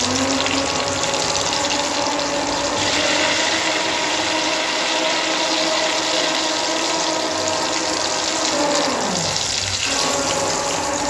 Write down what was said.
(no speech)